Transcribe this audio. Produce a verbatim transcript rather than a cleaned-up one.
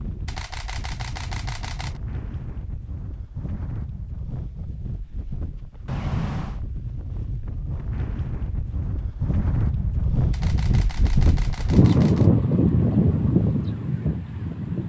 (no speech)